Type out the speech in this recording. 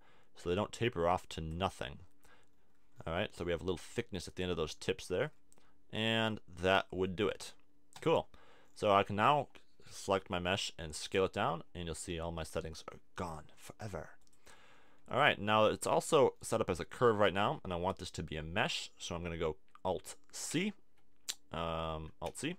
so they don't taper off to nothing. Alright, so we have a little thickness at the end of those tips there, and that would do it. Cool. So I can now select my mesh and scale it down, and you'll see all my settings are gone forever. Alright, now it's also set up as a curve right now, and I want this to be a mesh, so I'm going to go Alt-C, Alt-C,